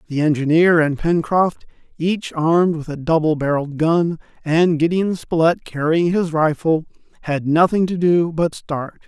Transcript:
The engineer and Pencroft, each armed with a double-barreled gun, and Gideon Spilett carrying his rifle, had nothing to do but start.